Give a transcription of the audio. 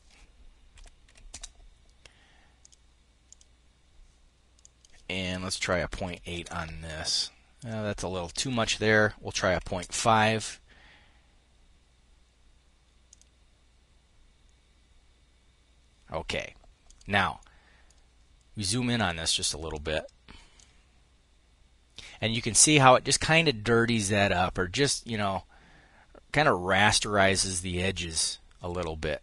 And let's try a 0.8 on this. That's a little too much there. We'll try a 0.5. Okay. Now, we zoom in on this just a little bit. And you can see how it just kind of dirties that up, or just, kind of rasterizes the edges a little bit.